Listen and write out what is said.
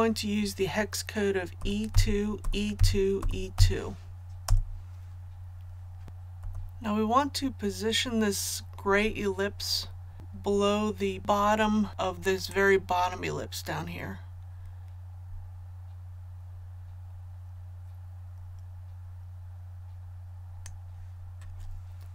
going to use the hex code of E2, E2, E2. Now we want to position this gray ellipse below the bottom of this very bottom ellipse down here.